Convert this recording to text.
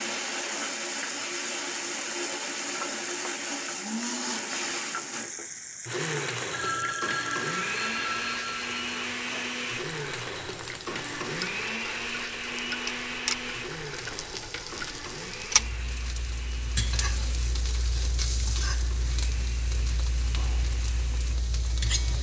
(no speech)